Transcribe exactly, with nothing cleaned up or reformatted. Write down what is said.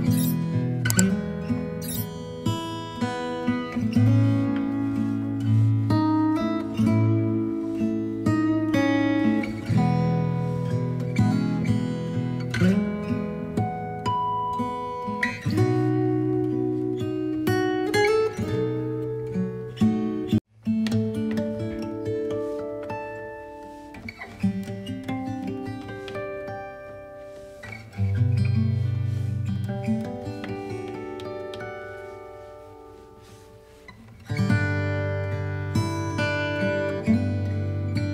(no speech)